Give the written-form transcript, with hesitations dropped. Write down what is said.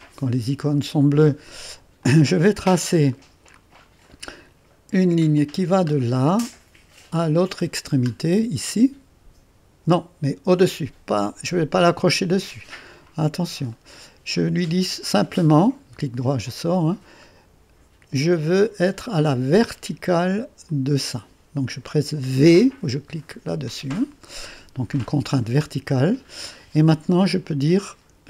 quand les icônes sont bleues, je vais tracer une ligne qui va de là à l'autre extrémité, ici. Non, mais au-dessus, je ne vais pas l'accrocher dessus. Attention, je lui dis simplement, clic droit, je sors, hein, je veux être à la verticale de ça. Donc je presse V, je clique là-dessus, hein, donc une contrainte verticale. Et maintenant je peux dire